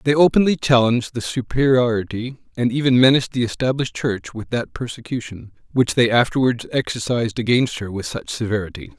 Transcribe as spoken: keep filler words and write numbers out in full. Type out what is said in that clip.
They openly challenged the superiority and even menaced the established church with that persecution, which they afterwards exercised against her with such severity.